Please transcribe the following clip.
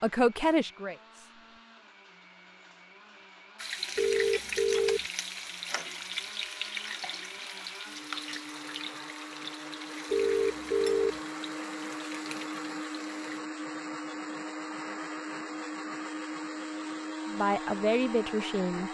A coquettish grace. By a very bitter shame.